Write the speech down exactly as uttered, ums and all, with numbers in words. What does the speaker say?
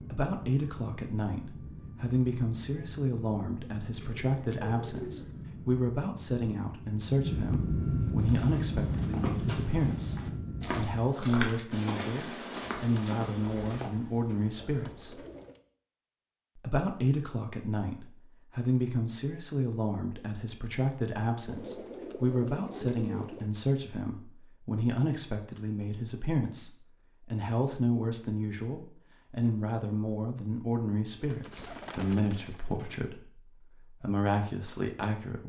About eight o'clock at night, having become seriously alarmed at his protracted absence, we were about setting out in search of him, when he unexpectedly made his appearance, in health no worse than usual, and in rather more than ordinary spirits. About eight o'clock at night, having become seriously alarmed at his protracted absence, we were about setting out in search of him, when he unexpectedly made his appearance, in health no worse than usual, and in rather more than ordinary spirits. The miniature portrait, a miraculously accurate